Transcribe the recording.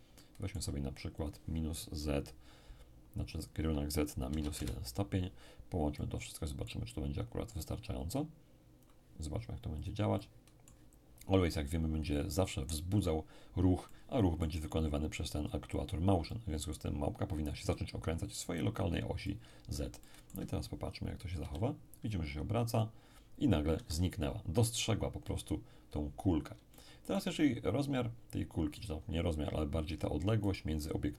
Weźmy sobie na przykład minus z, znaczy kierunek z na minus 1 stopień. Połączmy to wszystko i zobaczymy, czy to będzie akurat wystarczająco. Zobaczmy, jak to będzie działać. Always, jak wiemy, będzie zawsze wzbudzał ruch, a ruch będzie wykonywany przez ten aktuator motion. W związku z tym małpka powinna się zacząć okręcać w swojej lokalnej osi Z. No i teraz popatrzmy, jak to się zachowa. Widzimy, że się obraca i nagle zniknęła. Dostrzegła po prostu tą kulkę. Teraz jeżeli rozmiar tej kulki, czy to nie rozmiar, ale bardziej ta odległość między